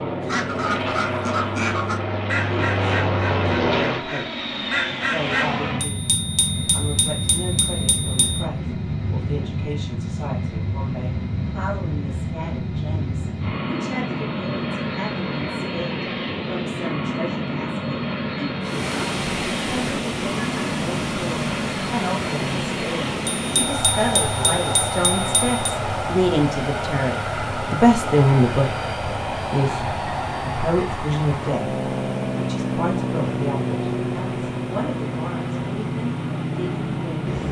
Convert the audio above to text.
And reflects no credit on the press or the Education Society of Bombay. Following the scattered gems, which had the appearance of having been saved from some treasure casket, and opened the door, he discovered a flight of stone steps leading to the turret. The best thing in the book is the poet's vision of death, which is quite above the average. One of the lines